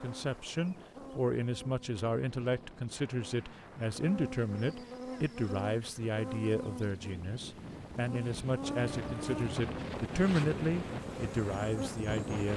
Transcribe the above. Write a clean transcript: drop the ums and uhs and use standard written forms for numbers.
conception, or inasmuch as our intellect considers it as indeterminate, it derives the idea of their genus, and inasmuch as it considers it determinately, it derives the idea